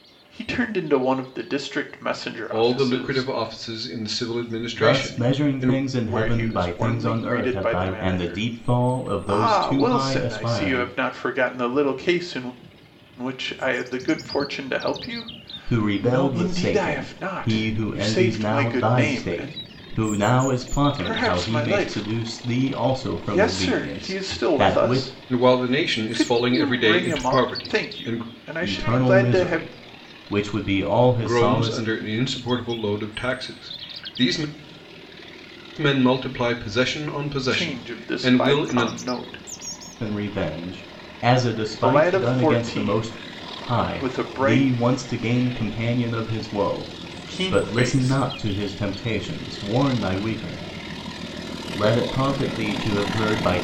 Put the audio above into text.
He turned into one of the district messenger offices. All the lucrative offices in the civil administration. Thus, measuring things in heaven by things on earth and the deep fall of those too high aspiring. I see you have not forgotten the little case in which I had the good fortune to help you. Who rebelled with Satan, I have not. He who envies now thy state, who now is plotting how he may seduce thee also from obedience. Yes, sir, he is still with us. And while the nation is falling every day into poverty, thank you, and I should be glad to have... which would be all his groans under an insupportable load of taxes. These men multiply possession on possession, and will and revenge, as a despite done against the Most High. He wants to gain companion of his woe, but listen not to his temptations. Warn thy weaker. Let it profit thee to have heard by